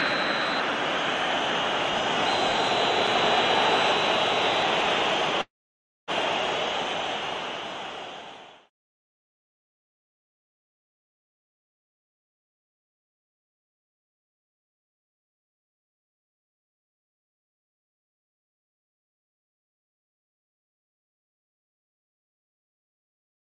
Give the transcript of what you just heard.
(no speech)